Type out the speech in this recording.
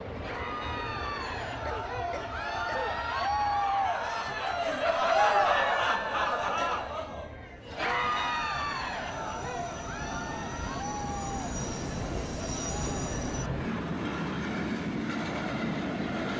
(no speech)